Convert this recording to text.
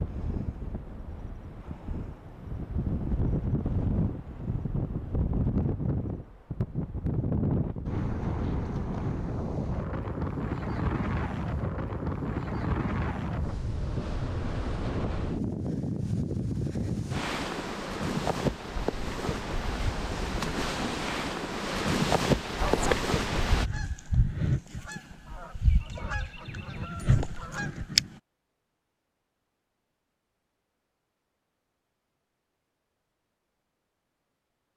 (no speech)